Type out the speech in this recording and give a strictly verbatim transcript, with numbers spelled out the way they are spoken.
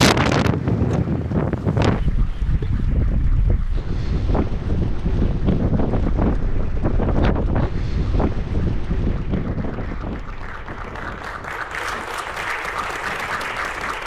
(no speech)